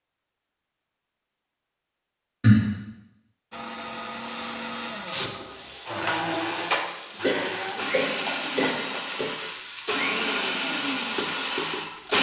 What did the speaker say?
(no speech)